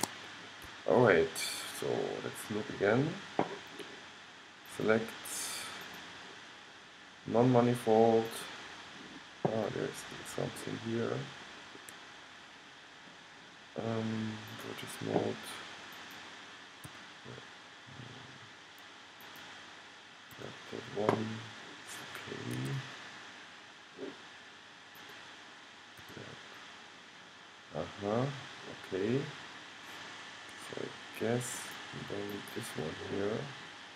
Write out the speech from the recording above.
Alright, so let's look again. Select non-manifold. There's something here. Vertex mode. That one. Okay. Okay. So I guess then this one here.